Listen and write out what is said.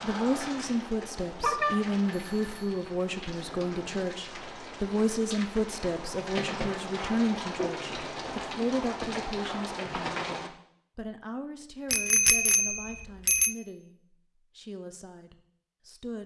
The voices and footsteps, even the frou-frou of worshippers going to church, the voices and footsteps of worshippers returning from church, had floated up to the patient's open window. But an hour's terror is better than a lifetime of timidity. Sheila sighed, stood